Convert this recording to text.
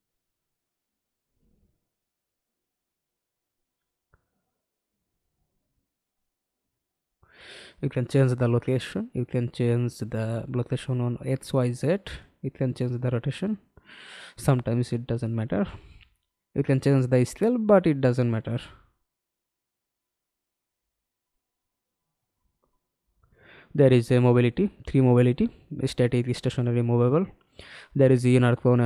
You can change the location, you can change the location on XYZ, you can change the rotation. Sometimes it doesn't matter. You can change the scale, but it doesn't matter. There is a mobility, 3 mobility: static, stationary, movable. There is inner cone